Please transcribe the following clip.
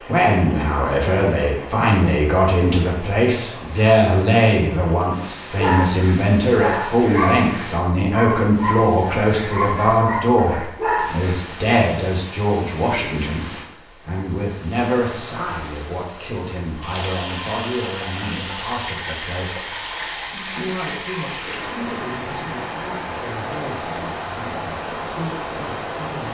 When, however, they finally got into the place, there lay the once famous inventor at full length on the oaken floor close to the barred door, as dead as George Washington, and with never a sign of what killed him either on the body or in any part of the place. You might do not succeed in putting a character in voice, Mr. Harper, who looks like someone